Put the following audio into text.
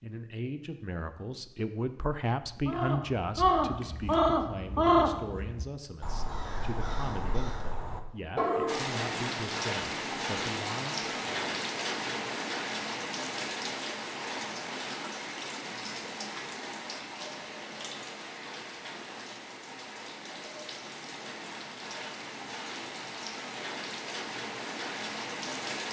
In an age of miracles, it would perhaps be unjust to dispute the claim of the historian Zosimus to the common benefit. Yet, it cannot be discounted that the lives